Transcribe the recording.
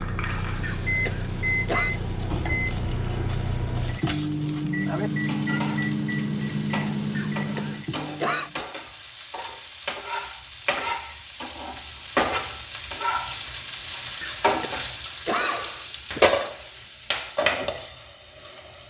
(no speech)